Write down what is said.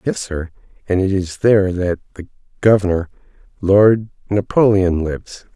Yes, sir, and it is there that the governor, Lord Napoleon, lives.